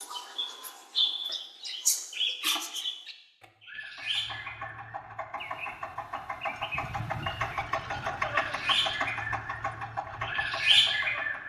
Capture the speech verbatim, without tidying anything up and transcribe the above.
(no speech)